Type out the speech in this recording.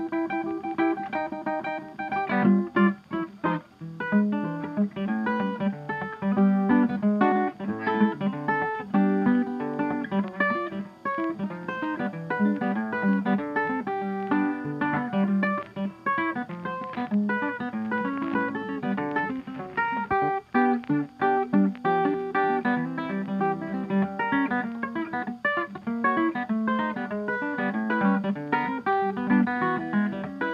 (no speech)